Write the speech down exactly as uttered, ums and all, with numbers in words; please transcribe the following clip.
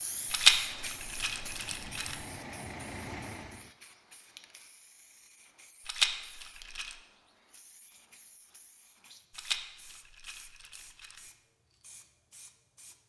(no speech)